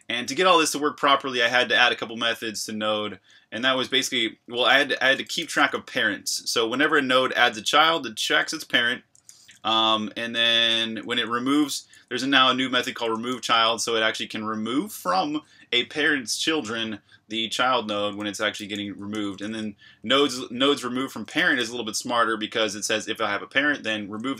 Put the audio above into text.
And to get all this to work properly, I had to add a couple methods to Node. And that was basically, well, I had to keep track of parents. So whenever a node adds a child, it tracks its parent. And then when it removes, there's now a new method called remove child. So it actually can remove from a parent's children the child node when it's actually getting removed. And then nodes removed from parent is a little bit smarter because it says if I have a parent, then remove